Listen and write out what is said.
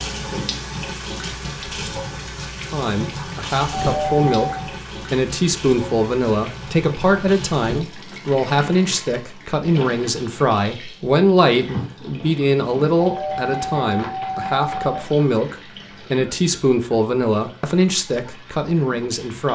Time, a half cup full milk, and a teaspoonful vanilla. Take a part at a time, roll 1/2 inch thick, cut in rings and fry. When light, beat in a little at a time, a 1/2 cup full milk, and a teaspoonful vanilla. 1/2 inch thick, cut in rings and fry.